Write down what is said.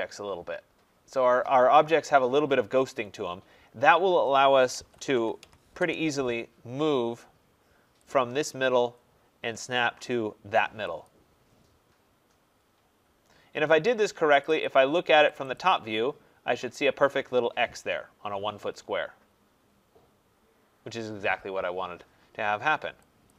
a little bit. So our objects have a little bit of ghosting to them. That will allow us to pretty easily move from this middle and snap to that middle. And if I did this correctly, if I look at it from the top view, I should see a perfect little X there on a 1 foot square, which is exactly what I wanted to have happen.